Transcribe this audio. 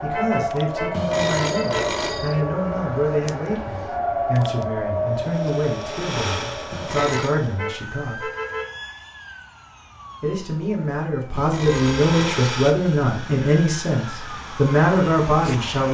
Because they've taken away my love, and I know not where they have laid her, answered Mary, and turning away, tear-dimmed, saw the gardener as she thought. It is to me a matter of positively no interest whether or not, in any sense, the matter of our bodies shall